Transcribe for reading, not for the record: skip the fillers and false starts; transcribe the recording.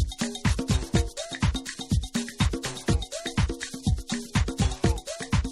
(no speech)